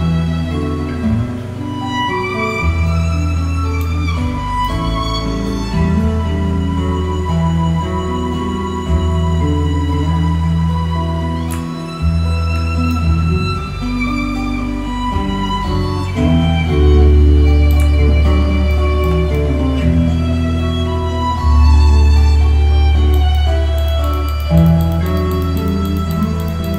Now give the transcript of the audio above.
(no speech)